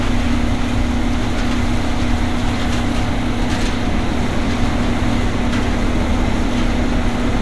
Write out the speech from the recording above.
(no speech)